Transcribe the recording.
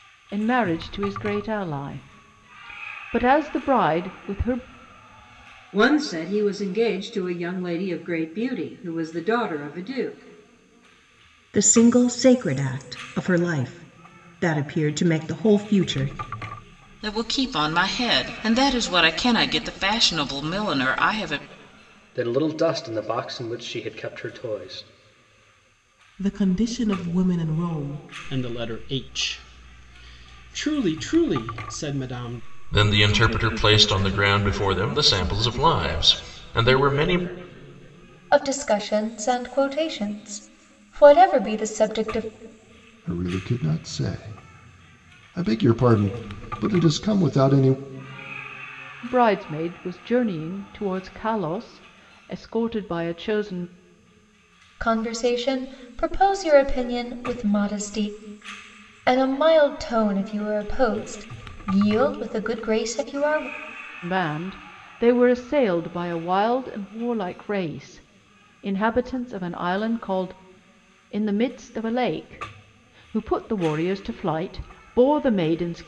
in marriage to his great ally. But as the bride, with her... One said he was engaged to a young lady of great beauty, who was the daughter of a duke. The single sacred act of her life, that appeared to make the whole future. That will keep on my head, and that is what I cannot get the fashionable milliner I have... Then a little dust in the box in which she had kept her toys. The condition of women in Rome. And the letter H. Truly, truly, said Madame. Then the interpreter placed on the ground before them the samples of lives, and there were many... of discussions and quotations. Whatever be the subject of... I really could not say. I beg your pardon, but it has come without any... Bridesmaid was journeying towards Kalos, escorted by a chosen... Conversation, propose your opinion with modesty, and a mild tone if you are opposed. Yield with a good grace if you are... Band, they were assailed by a wild and warlike race, inhabitants of an island called In the Midst of a Lake, who put the warriors to flight, bore the maidens